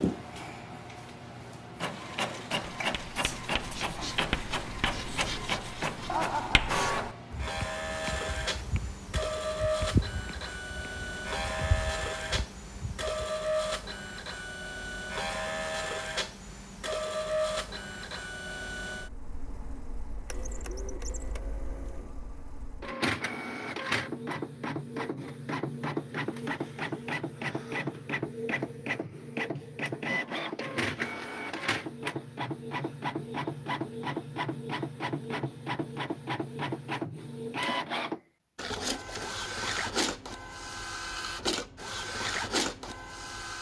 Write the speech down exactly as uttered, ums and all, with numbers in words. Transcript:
(no speech)